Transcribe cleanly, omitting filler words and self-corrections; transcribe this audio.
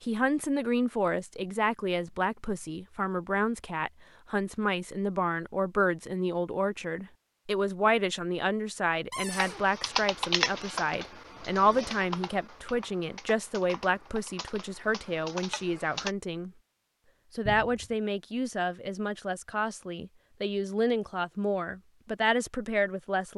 He hunts in the Green Forest exactly as Black Pussy, Farmer Brown's cat, hunts mice in the barn or birds in the old orchard. It was whitish on the underside and had black stripes on the upper side, and all the time he kept twitching it just the way Black Pussy twitches her tail when she is out hunting. So that which they make use of is much less costly. They use linen cloth more, but that is prepared with less